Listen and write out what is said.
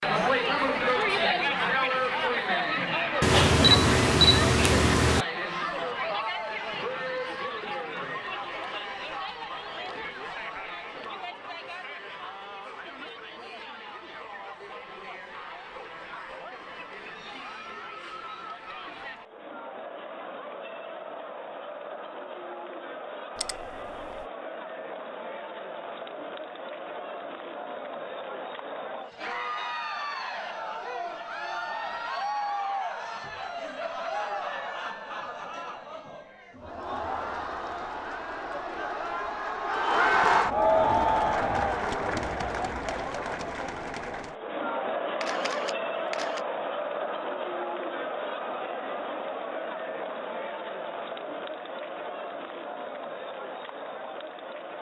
(no speech)